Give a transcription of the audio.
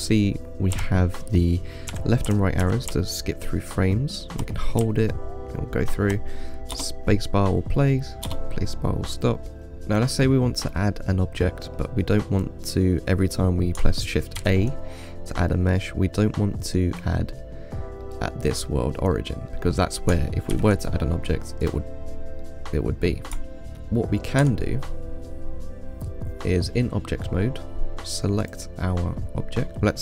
See, we have the left and right arrows to skip through frames. We can hold it, it will go through. Spacebar will play, spacebar will stop. Now let's say we want to add an object, but we don't want to, every time we press Shift A to add a mesh, we don't want to add at this world origin, because that's where, if we were to add an object, it would be. What we can do is in object mode, select our object. Let's